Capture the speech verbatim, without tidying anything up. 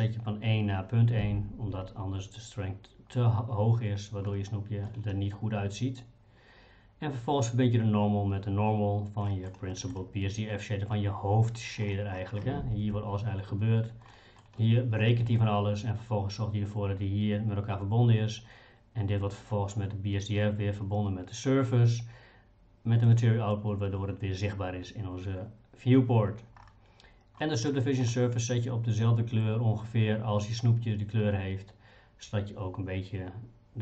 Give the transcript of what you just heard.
van één naar punt één, omdat anders de strength te hoog is, waardoor je snoepje er niet goed uitziet. En vervolgens verbind je de normal met de normal van je principal P S D F shader, van je hoofdshader eigenlijk. Hè? Hier wordt alles eigenlijk gebeurd. Hier berekent hij van alles en vervolgens zorgt hij ervoor dat hij hier met elkaar verbonden is. En dit wordt vervolgens met de B S D F weer verbonden met de surface, met de material output, waardoor het weer zichtbaar is in onze viewport. En de subdivision surface zet je op dezelfde kleur ongeveer als je snoepje de kleur heeft, zodat je ook een beetje